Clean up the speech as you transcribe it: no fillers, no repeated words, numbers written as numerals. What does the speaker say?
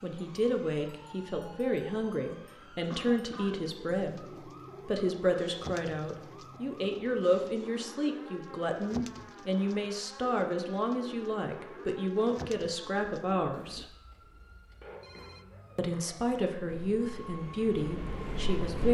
When he did awake, he felt very hungry and turned to eat his bread. But his brothers cried out, "You ate your loaf in your sleep, you glutton, and you may starve as long as you like, but you won't get a scrap of ours." But in spite of her youth and beauty, she was very